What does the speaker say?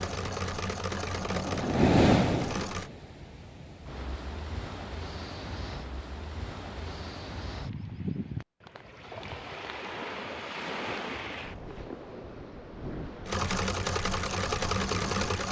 (no speech)